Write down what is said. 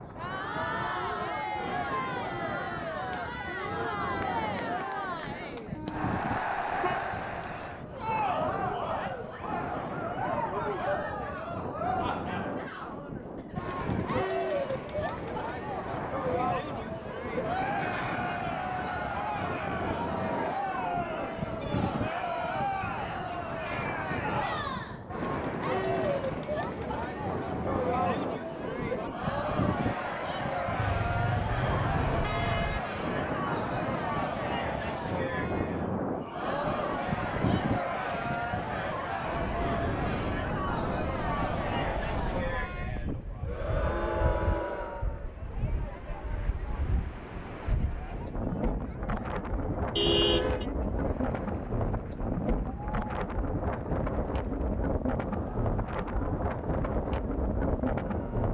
(no speech)